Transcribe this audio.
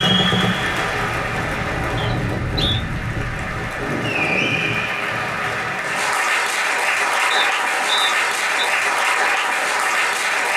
(no speech)